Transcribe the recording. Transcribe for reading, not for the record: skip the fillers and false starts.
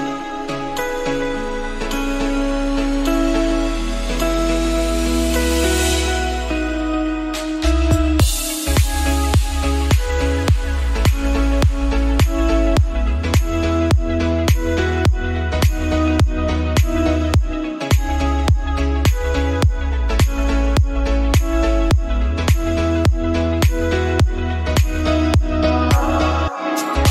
(no speech)